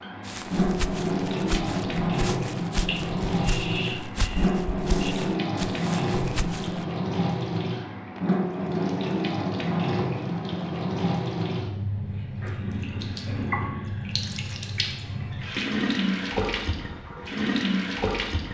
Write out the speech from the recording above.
(no speech)